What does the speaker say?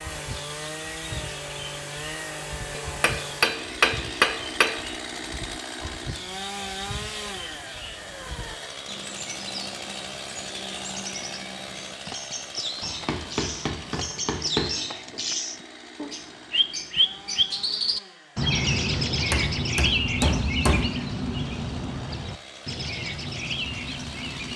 (no speech)